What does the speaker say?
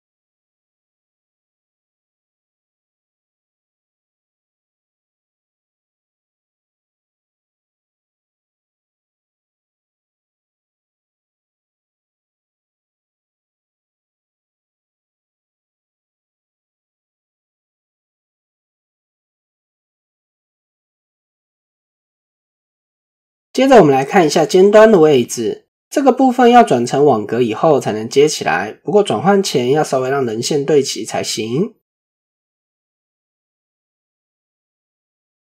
接着我们来看一下尖端的位置，这个部分要转成网格以后才能接起来，不过转换前要稍微让人线对齐才行。